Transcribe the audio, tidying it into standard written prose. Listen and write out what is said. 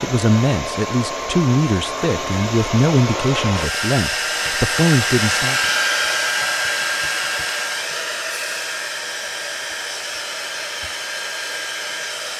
It was immense, at least 2 meters thick, and with no indication of its length, the flames didn't stop.